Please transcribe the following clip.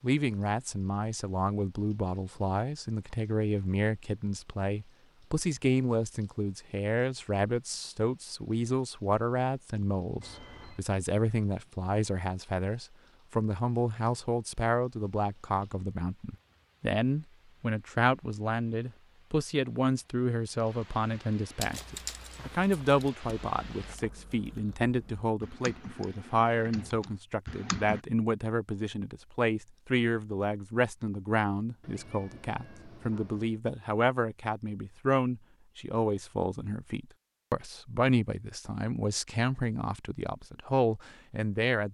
leaving rats and mice along with bluebottle flies in the category of mere kittens play. Pussy's game list includes hares, rabbits, toads, weasels, water rats, and moles, besides everything that flies or has feathers, from the humble household sparrow to the black cock of the mountain. Then, when a trout was landed, Pussy at once threw herself upon it and dispatched it. A kind of double tripod with 6 feet intended to hold a plate before the fire and so constructed that in whatever position it is placed, 3 of the legs rest on the ground is called a cat, from the belief that however a cat may be thrown, she always falls on her feet. Of course, Bunny by this time was scampering off to the opposite hole, and there at